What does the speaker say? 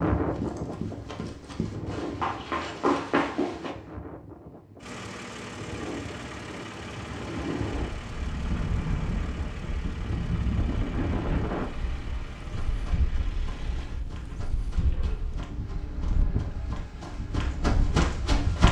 (no speech)